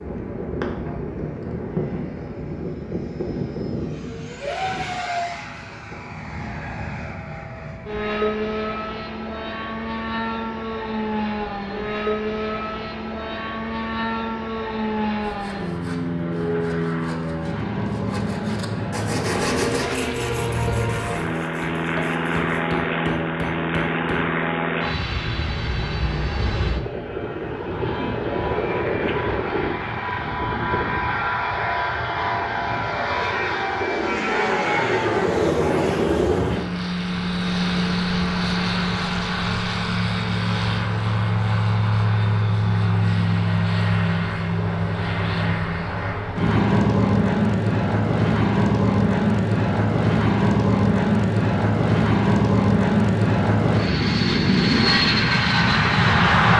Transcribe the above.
(no speech)